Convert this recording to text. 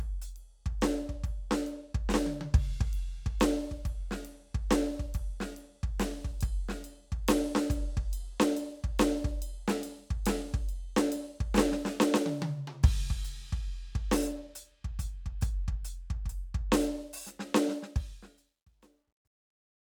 (no speech)